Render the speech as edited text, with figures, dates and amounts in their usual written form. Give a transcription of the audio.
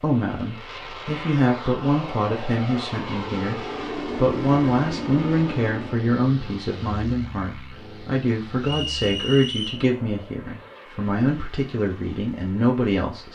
Oh, madam, if you have but one thought of him who sent you here, but one last lingering care for your own peace of mind and heart, I do, for God's sake, urge you to give me a hearing, for my own particular reading and nobody else's.